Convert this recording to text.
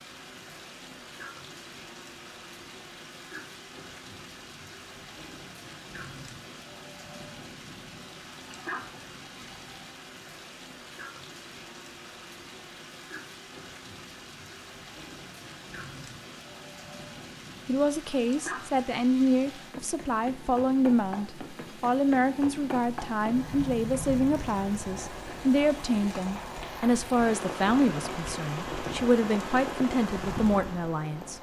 It was a case, said the engineer, of supply following demand. All Americans regard time and labor-saving appliances, and they obtained them. And as far as the family was concerned, she would have been quite contented with the Morton alliance.